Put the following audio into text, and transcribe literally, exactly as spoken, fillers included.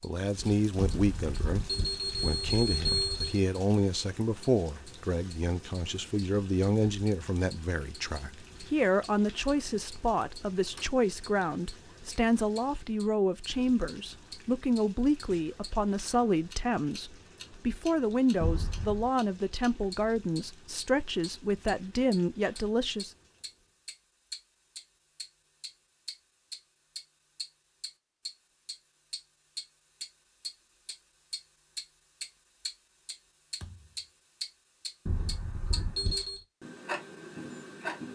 The lad's knees went weak under him when it came to him that he had only a second before dragged the unconscious figure of the young engineer from that very track. Here, on the choicest spot of this choice ground, stands a lofty row of chambers, looking obliquely upon the sullied Thames. Before the windows, the lawn of the Temple Gardens stretches with that dim yet delicious